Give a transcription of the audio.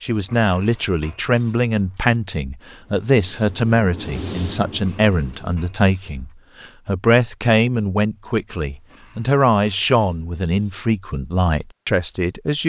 She was now literally trembling and panting at this her temerity in such an errant undertaking. Her breath came and went quickly, and her eyes shone with an infrequent light. "Interested as